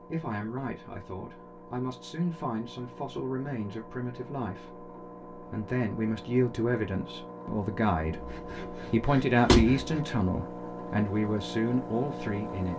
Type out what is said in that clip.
If I am right, I thought, I must soon find some fossil remains of primitive life. And then we must yield to evidence, or the guide. He pointed out the eastern tunnel, and we were soon all three in it.